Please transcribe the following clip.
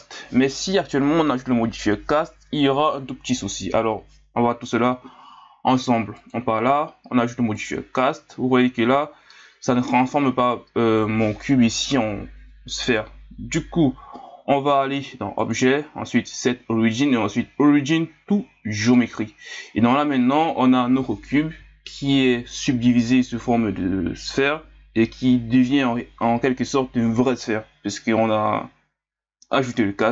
Mais si actuellement on ajoute le modifier cast, il y aura un tout petit souci. Alors, on va voir tout cela ensemble. On part là, on ajoute le modifier cast. Vous voyez que là, ça ne transforme pas mon cube ici en sphère. Du coup, on va aller dans objet, ensuite set origin et ensuite origin to géométrie. Et donc là maintenant, on a notre cube qui est subdivisé sous forme de sphère et qui devient en quelque sorte une vraie sphère puisqu'on a ajouté le cast.